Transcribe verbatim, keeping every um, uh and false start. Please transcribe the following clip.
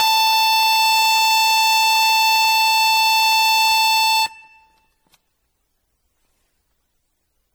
(no speech)